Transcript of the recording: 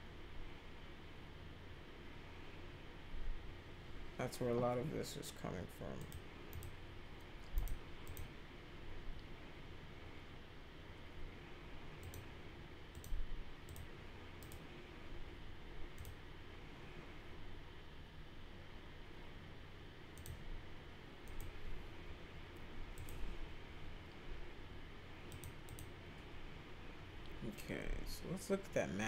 That's where a lot of this is coming from. Okay, so let's look at that map.